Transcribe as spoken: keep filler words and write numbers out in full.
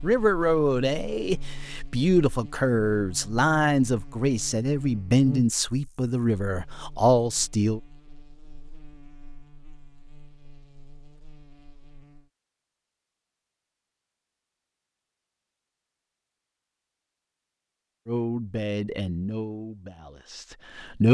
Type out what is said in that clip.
River road, eh? Beautiful curves, lines of grace at every bend and sweep of the river, all steel. Road bed and no ballast. No